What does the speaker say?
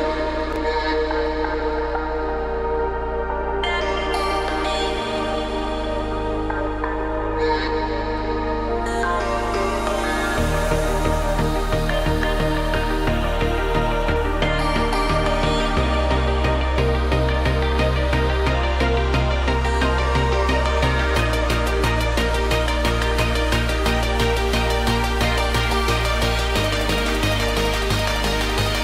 (no speech)